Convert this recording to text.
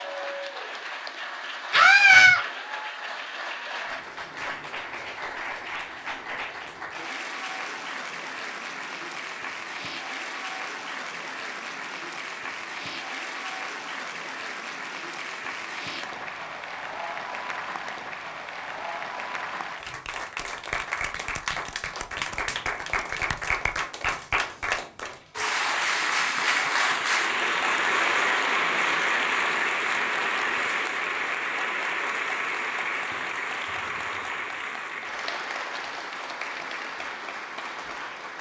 (no speech)